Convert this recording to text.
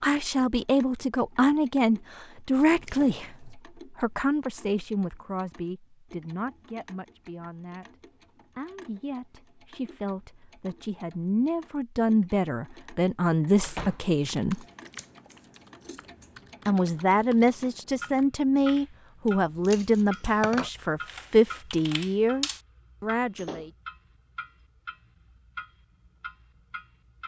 I shall be able to go on again directly." Her conversation with Crosbie did not get much beyond that, and yet she felt that she had never done better than on this occasion. And was that a message to send to me, who have lived in the parish for 50 years? Gradually